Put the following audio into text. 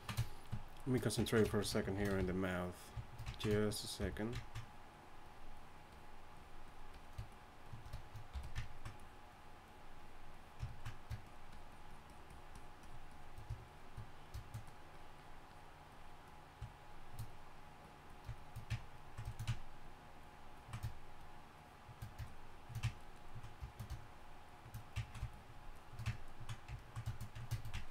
Let me concentrate for a second here in the mouth. Just a second.